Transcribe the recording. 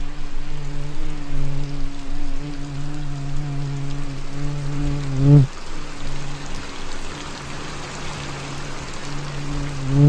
(no speech)